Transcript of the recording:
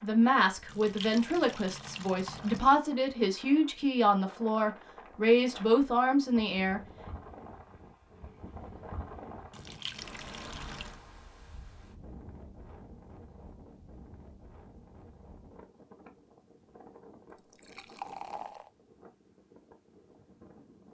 The mask with the ventriloquist's voice deposited his huge key on the floor, raised both arms in the air,